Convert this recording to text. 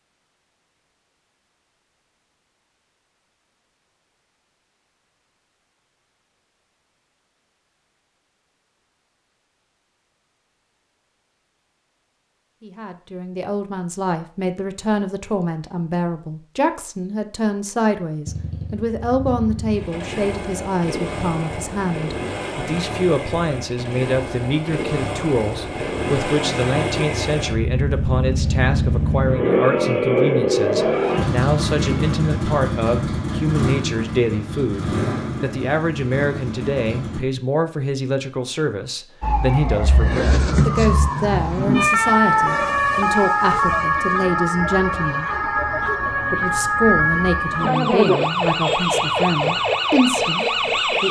He had, during the old man's life, made the return of the torment unbearable. Jackson had turned sideways, and with elbow on the table shaded his eyes with palm of his hand. These few appliances made up the meager kit of tools with which the 19th century entered upon its task of acquiring the arts and conveniences, now such an intimate part of human nature's daily food, that the average American today pays more for his electrical service than he does for bread. The ghosts there are in society and talk affably to ladies and gentlemen, but would scorn a naked human being like our princely friend. Instant,